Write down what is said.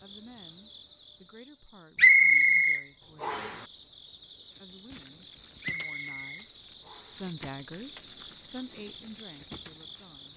Of the men, the greater part were earned in various ways. Of the women, some wore knives, some daggers, some ate and drank as they looked on,